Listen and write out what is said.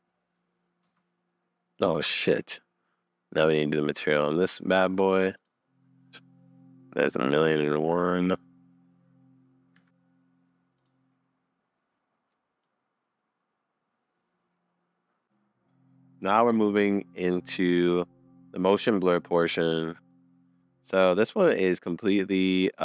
Oh shit. Now we need the material on this bad boy. There's 1,000,001. Now we're moving into the motion blur portion. So this one is completely